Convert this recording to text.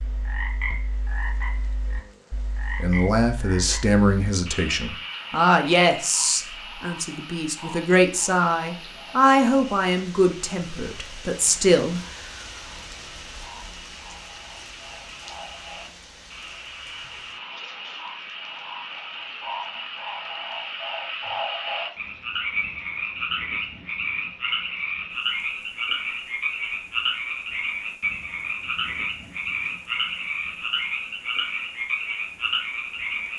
and laugh at his stammering hesitation. "Ah, yes," answered the beast with a great sigh. "I hope I am good-tempered, but still."